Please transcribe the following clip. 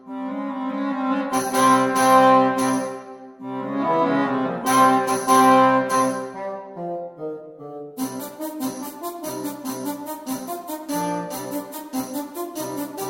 (no speech)